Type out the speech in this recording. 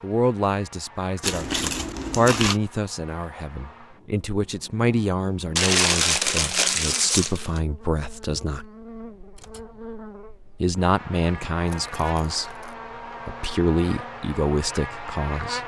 The world lies despised at our feet, far beneath us and our heaven, into which its mighty arms are no longer thrust, and its stupefying breath does not. Is not mankind's cause a purely egoistic cause?